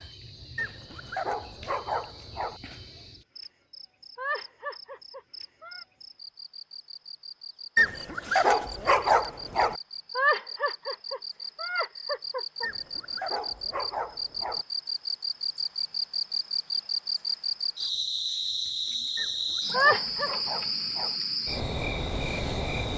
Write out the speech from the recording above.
(no speech)